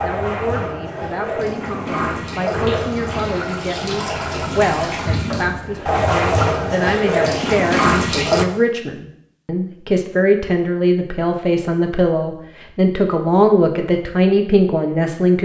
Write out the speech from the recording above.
They'll reward me without further compromise by coaxing your father to get me well as fast as possible, that I may have a share in the taking of Richmond." Kissed very tenderly the pale face on the pillow, then took a long look at the tiny pink one nestling to